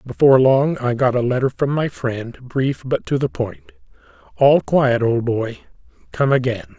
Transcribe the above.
Before long, I got a letter from my friend, brief but to the point. "All quiet, old boy. Come again."